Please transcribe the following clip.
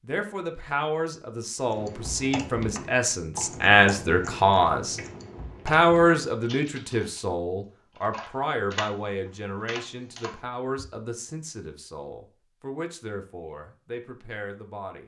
Therefore the powers of the soul proceed from its essence as their cause. Powers of the nutritive soul are prior by way of generation to the powers of the sensitive soul, for which therefore they prepare the body.